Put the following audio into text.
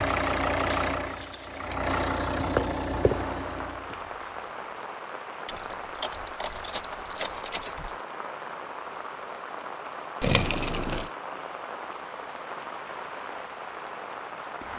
(no speech)